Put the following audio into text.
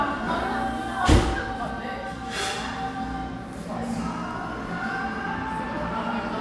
(no speech)